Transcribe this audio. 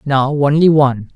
Now only one.